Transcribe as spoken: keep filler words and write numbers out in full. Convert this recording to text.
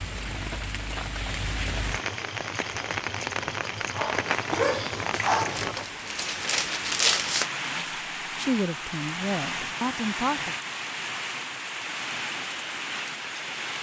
She would have turned red. That's impossible.